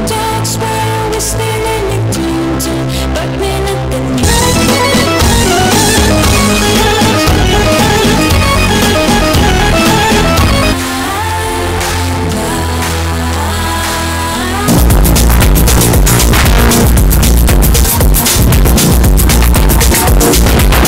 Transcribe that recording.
Talks were whispering and you tuned to, but we're nothing new.